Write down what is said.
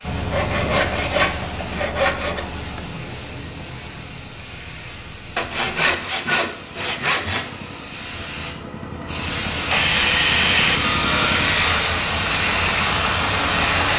(no speech)